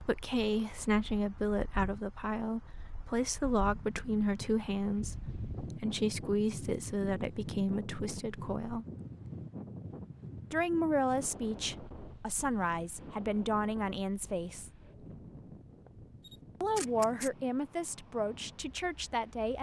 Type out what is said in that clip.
But Kay, snatching a billet out of the pile, placed the log between her two hands, and she squeezed it so that it became a twisted coil. During Marilla's speech, a sunrise had been dawning on Anne's face. Marilla wore her amethyst brooch to church that day